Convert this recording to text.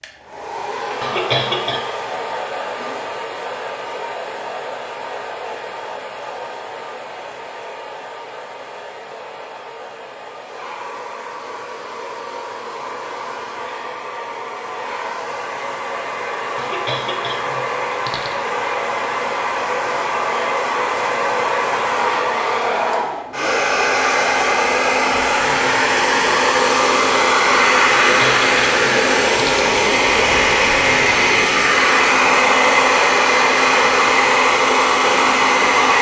(no speech)